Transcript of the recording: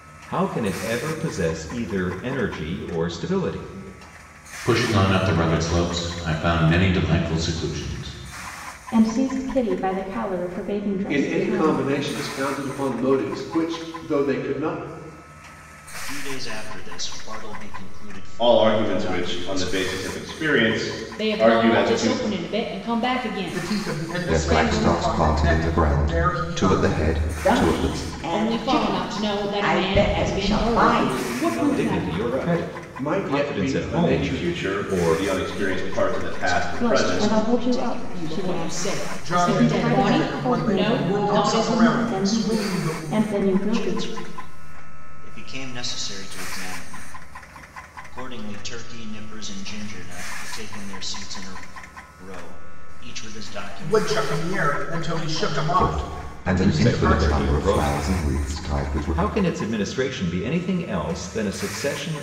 How can it ever possess either energy or stability? Pushing on up the rugged slopes, I found many delightful seclusions. And seized pity by the color of her bathing dress. In any combination is founded upon motives, which, though they could not... A few days after this, Bartleby concluded... All arguments which, on the basis of experience, they have argue as just open it a bit and come back again. There's black stalks planted in the ground, 2 at the head, 2 at the... Only far enough to know that a man has been alive. What proof have you? Your credit. Might confidence at home, the future, or the unexperienced parts of the past and present. And I'll hold you up. What you say? Isn't that body? No, not as a man. And then you will be. It became necessary to examine them. Accordingly, Turkey, Nippers, and Gingernut had taken their seats in a row, each with his document. Woodchuck in the air until he shook them off. And an infinite number of flowers and wreaths tied with... How can its administration be anything else than a succession